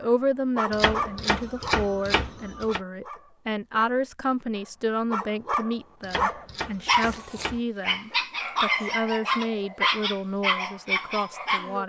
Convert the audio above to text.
over the meadow and into the ford and over it, and Otter's company stood on the bank to meet them, and shouted to see them, but the others made but little noise as they crossed the water.